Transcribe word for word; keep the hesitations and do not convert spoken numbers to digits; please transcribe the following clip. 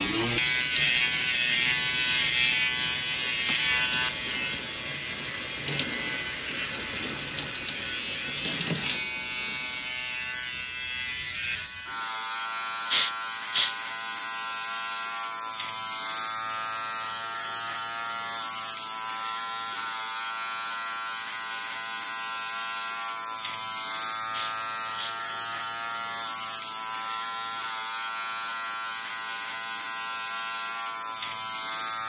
(no speech)